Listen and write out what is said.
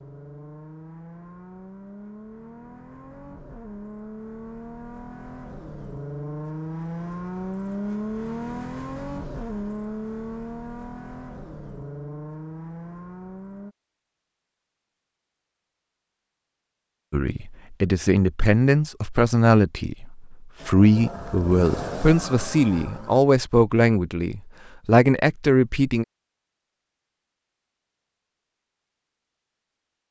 It is the independence of personality, free will. Prince Vasily always spoke languidly, like an actor repeating